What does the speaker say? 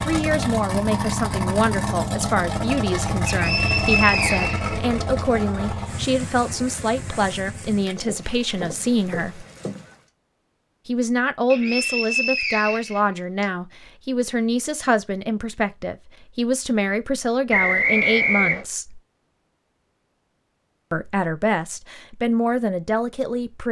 3 years more will make her something wonderful as far as beauty is concerned, he had said, and accordingly, she had felt some slight pleasure in the anticipation of seeing her. He was not old Miss Elizabeth Gower's lodger now. He was her niece's husband in prospective. He was to marry Priscilla Gower in 8 months. At her best, been more than a delicately pretty